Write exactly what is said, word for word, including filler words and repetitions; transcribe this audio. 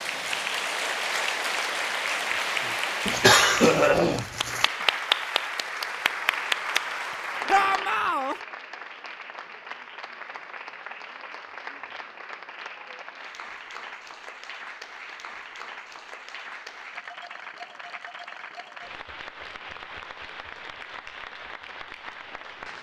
Come on!